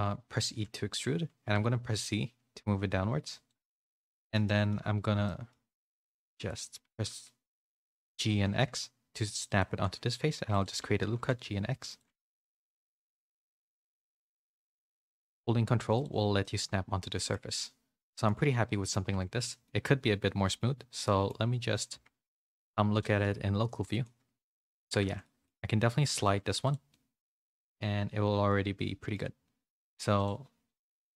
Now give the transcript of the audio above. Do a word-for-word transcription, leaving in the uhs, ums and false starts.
uh, press E to extrude, and I'm going to press C to move it downwards. And then I'm going to just press G and X to snap it onto this face, and I'll just create a loop cut, G and X. Holding Control will let you snap onto the surface. So I'm pretty happy with something like this. It could be a bit more smooth, so let me just um look at it in local view. So yeah, I can definitely slide this one, and it will already be pretty good. So